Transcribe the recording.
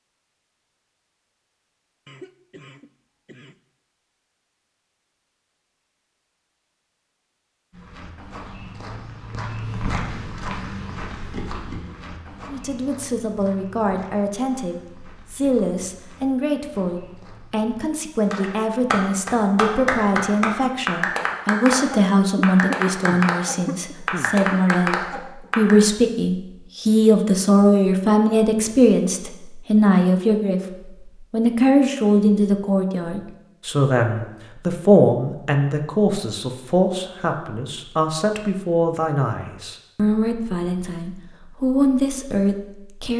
Treated with suitable regard are attentive, zealous, and grateful, and consequently everything is done with propriety and affection. I was at the house of Monte Cristo on our sins, said Morel. We were speaking, he of the sorrow your family had experienced, and I of your grief, when a carriage rolled into the courtyard. So then, the form and the causes of false happiness are set before thine eyes, murmured Valentine, who on this earth